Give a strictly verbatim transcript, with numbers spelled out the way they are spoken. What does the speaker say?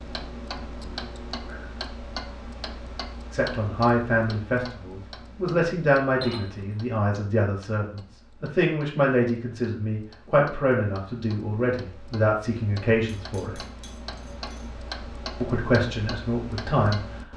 except on high family festivals, was letting down my dignity in the eyes of the other servants, a thing which my lady considered me quite prone enough to do already, without seeking occasions for it. Awkward question at an awkward time,